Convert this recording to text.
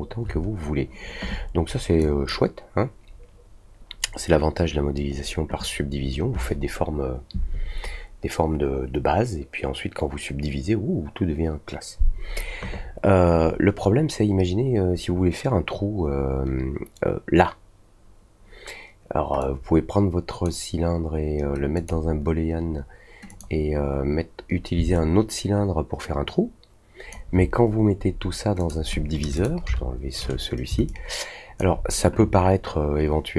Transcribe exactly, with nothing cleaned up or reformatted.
autant que vous voulez. Donc ça c'est euh, chouette, hein. C'est l'avantage de la modélisation par subdivision. Vous faites des formes, euh, des formes de, de base, et puis ensuite quand vous subdivisez, ouh, tout devient classe. Euh, le problème c'est, imaginez euh, si vous voulez faire un trou euh, euh, là. Alors euh, vous pouvez prendre votre cylindre et euh, le mettre dans un booléen et euh, mettre, utiliser un autre cylindre pour faire un trou. Mais quand vous mettez tout ça dans un subdiviseur, je vais enlever ce, celui-ci, alors ça peut paraître euh, éventuellement